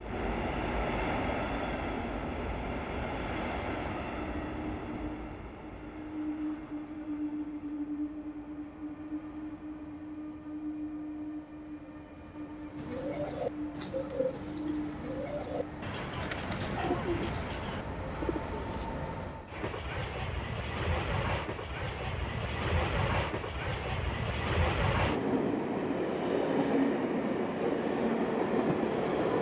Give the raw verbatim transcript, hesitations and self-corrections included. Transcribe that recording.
(no speech)